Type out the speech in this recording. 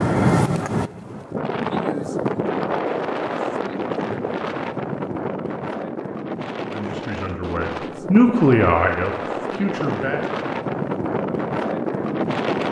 Industries underway. Nuclei of future batteries.